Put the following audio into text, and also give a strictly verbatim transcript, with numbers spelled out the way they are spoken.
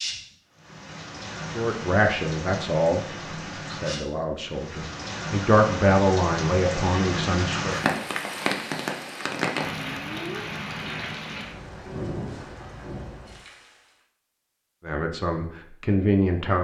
Short ration, that's all, said the loud soldier. A dark battle line lay upon the sun's square. Have it some convenient time.